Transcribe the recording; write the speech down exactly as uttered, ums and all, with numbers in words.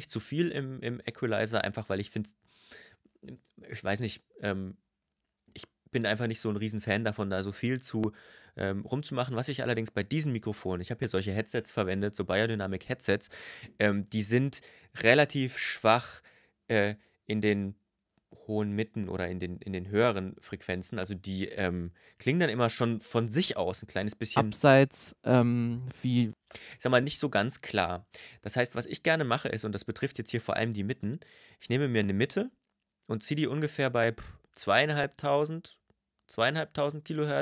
zu viel im, im Equalizer, einfach weil ich finde, ich weiß nicht, ähm, ich bin einfach nicht so ein Riesenfan davon, da so viel zu ähm, rumzumachen. Was ich allerdings bei diesen Mikrofonen, ich habe hier solche Headsets verwendet, so Biodynamic Headsets, ähm, die sind relativ schwach äh, in den hohen Mitten oder in den, in den höheren Frequenzen. Also die ähm, klingen dann immer schon von sich aus ein kleines bisschen... Abseits ähm, wie... Ich sag mal, nicht so ganz klar. Das heißt, was ich gerne mache ist, und das betrifft jetzt hier vor allem die Mitten, ich nehme mir eine Mitte und ziehe die ungefähr bei zweieinhalbtausend, zweieinhalbtausend Kilohertz